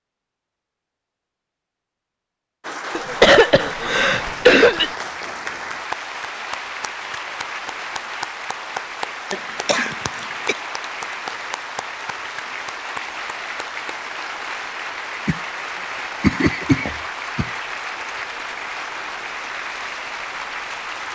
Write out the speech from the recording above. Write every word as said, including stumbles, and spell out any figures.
(no speech)